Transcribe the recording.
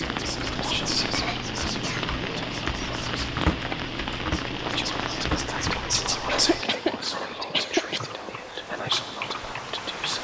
And I shall not allow to do so.